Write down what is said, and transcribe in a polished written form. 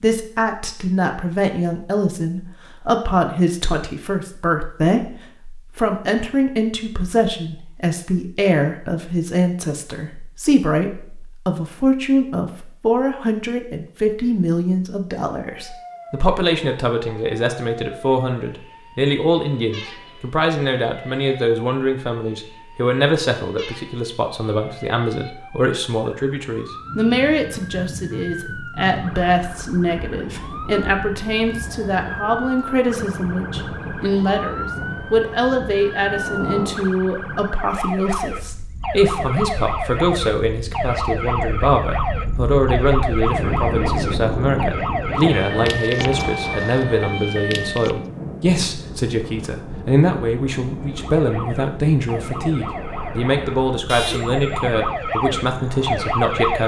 This act did not prevent young Ellison, upon his 21st birthday, from entering into possession as the heir of his ancestor, Seabright, of a fortune of $450 million. The population of Tabatinga is estimated at 400, nearly all Indians, comprising no doubt many of those wandering families who were never settled at particular spots on the banks of the Amazon or its smaller tributaries. The Marriott suggested is, at best, negative, and appertains to that hobbling criticism which, in letters, would elevate Addison into apotheosis. If, on his part, Fragoso, in his capacity of wandering barber, had already run through the different provinces of South America, Lina, like her young mistress, had never been on Brazilian soil. "Yes," said Yaquita, "and in that way we shall reach Belem without danger or fatigue." You make the ball describe some learned curve of which mathematicians have not yet